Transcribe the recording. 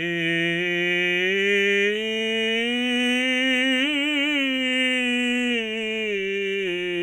(no speech)